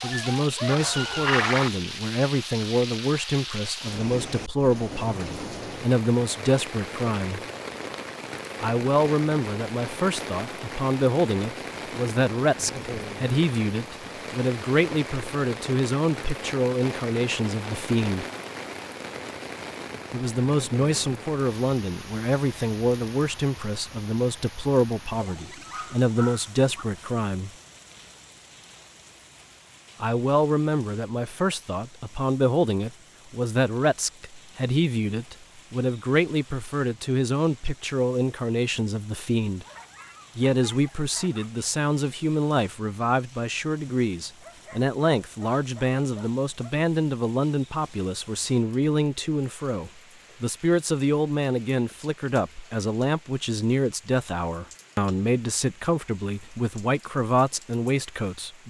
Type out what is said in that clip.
It was the most noisome quarter of London, where everything wore the worst impress of the most deplorable poverty, and of the most desperate crime. I well remember that my first thought, upon beholding it, was that Retzk, had he viewed it, would have greatly preferred it to his own pictorial incarnations of the fiend. It was the most noisome quarter of London, where everything wore the worst impress of the most deplorable poverty, and of the most desperate crime. I well remember that my first thought, upon beholding it, was that Retzk, had he viewed it, would have greatly preferred it to his own pictorial incarnations of the fiend. Yet as we proceeded, the sounds of human life revived by sure degrees, and at length large bands of the most abandoned of a London populace were seen reeling to and fro. The spirits of the old man again flickered up, as a lamp which is near its death hour, made to sit comfortably, with white cravats and waistcoats,